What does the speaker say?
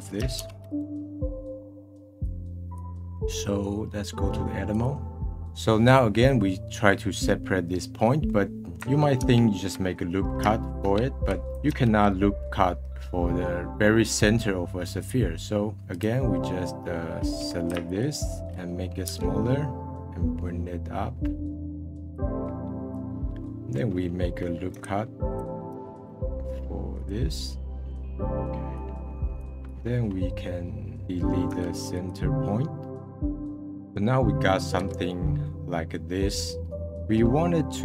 this. So let's go to the edit mode. So now again, we try to separate this point, but you might think you just make a loop cut for it, but you cannot loop cut for the very center of a sphere. So again, we just select this and make it smaller and bring it up. Then we make a loop cut for this. Okay. Then we can delete the center point. So now we got something like this. We wanted to